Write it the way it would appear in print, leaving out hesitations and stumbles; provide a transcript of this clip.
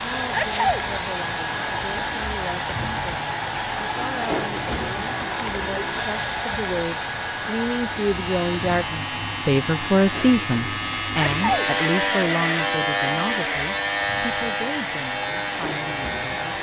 Oh, everyone. There's no recipe for that. Just all out on the day, eating it fresh from the road, naming food growing directly. Savor for a season. And, at least so long as it is a novelty, people very generally find a way to make it